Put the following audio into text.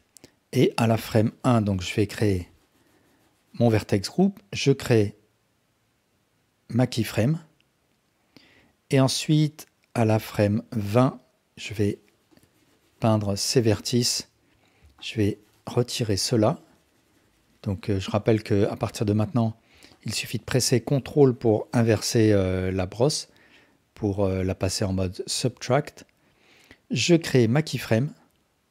Et à la frame 1, donc je vais créer mon vertex group, je crée ma keyframe. Et ensuite, à la frame 20, je vais peindre ces vertices. Je vais retirer cela. Donc je rappelle qu'à partir de maintenant, il suffit de presser CTRL pour inverser la brosse, pour la passer en mode Subtract. Je crée ma keyframe.